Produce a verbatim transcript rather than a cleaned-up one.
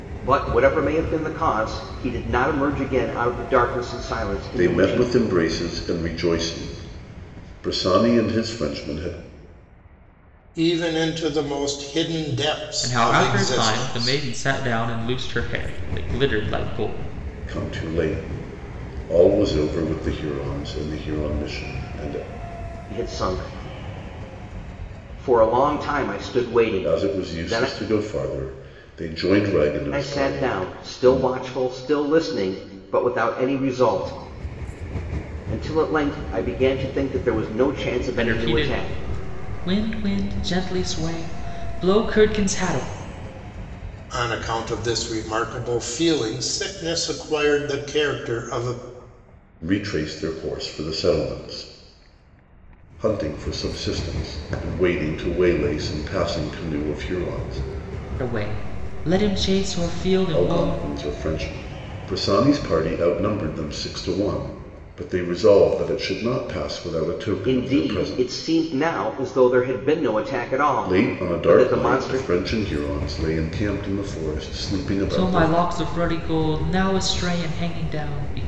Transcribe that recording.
But whatever may have been the cause, he did not emerge again out of the darkness and silence. They met with embraces and rejoicing. Bressani and his Frenchmen had even into the most hidden depths. And how of after existence. a time the maiden sat down and loosed her hair, that glittered like gold. Come too late. All was over with the Hurons and the Huron mission, and he had sunk. For a long time I stood waiting. As it was useless I, to go farther, they joined Reagan and I sat down, still watchful, still listening, but without any result. Until at length I began to think that there was no chance of any new attack. Wind, wind, gently sway, blow Curdken's hat away. On account of this remarkable feeling, sickness acquired the character of a... retraced their course for the settlements, hunting for subsistence, and waiting to waylay some passing canoe of Hurons. Away, let him chase or field and Algonquins or Frenchmen. Bressani's party outnumbered them six to one. But they resolved that it should not pass without a token Indeed, of their presence. It seemed now as though there had been no attack at all. Late on a dark night, monster... the French and Hurons lay encamped in the forest, sleeping about. So my locks of ruddy gold, now astray and hanging down,